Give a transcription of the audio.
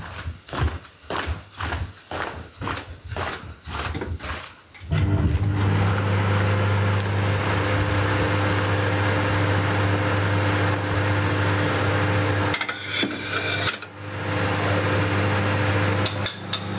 (no speech)